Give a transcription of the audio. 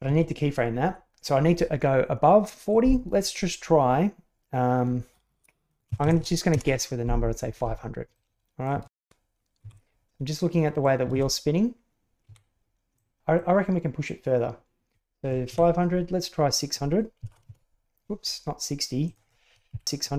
but I need to keyframe that. So I need to go above 40. Let's just try. I'm just going to guess with a number, let's say 500. All right. I'm just looking at the way the wheel's spinning. I reckon we can push it further. So 500, let's try 600. Whoops, not 60, 600.